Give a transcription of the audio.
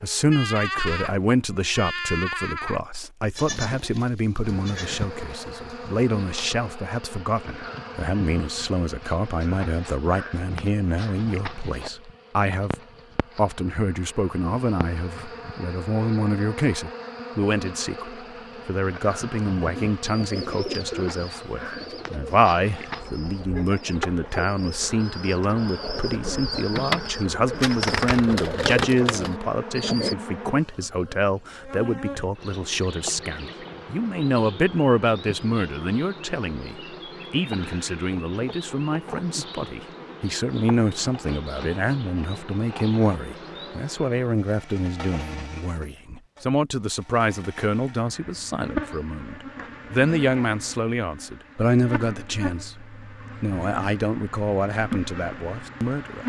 As soon as I could, I went to the shop to look for the cross. I thought perhaps it might have been put in one of the showcases, or laid on a shelf, perhaps forgotten. If I hadn't been as slow as a cop, I might have the right man here now in your place. I have often heard you spoken of, and I have read of more than one of your cases. We went in secret, for there are gossiping and wagging tongues in Colchester as elsewhere. And if I, the leading merchant in the town, was seen to be alone with pretty Cynthia Larch, whose husband was a friend of judges and politicians who frequent his hotel, there would be talk little short of scandal. You may know a bit more about this murder than you're telling me, even considering the latest from my friend Spotty. He certainly knows something about it, and enough to make him worry. That's what Aaron Grafton is doing, worrying. Somewhat to the surprise of the Colonel, Darcy was silent for a moment. Then the young man slowly answered. But I never got the chance. No, I don't recall what happened to that wasp murderer.